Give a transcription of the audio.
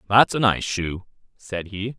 "That's a nice shoe," said he.